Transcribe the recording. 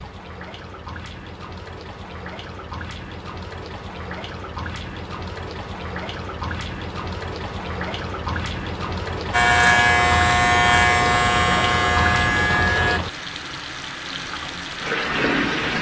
(no speech)